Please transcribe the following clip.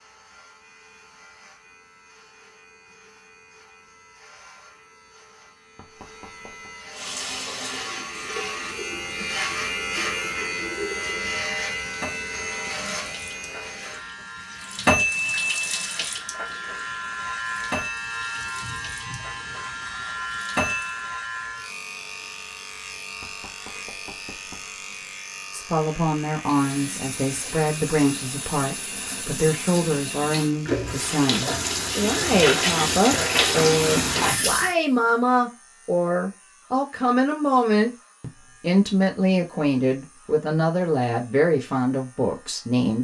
Fall upon their arms as they spread the branches apart, but their shoulders are in the sun. Why, Papa? Or why, Mama? Or I'll come in a moment. Intimately acquainted with another lad very fond of books named